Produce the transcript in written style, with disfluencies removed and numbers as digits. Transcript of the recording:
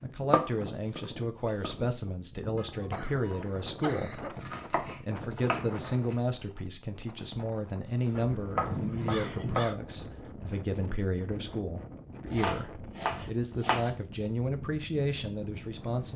A collector is anxious to acquire specimens to illustrate a period or a school, and forgets that a single masterpiece can teach us more than any number of mediocre products of a given period or school. It is this lack of genuine appreciation that is responsible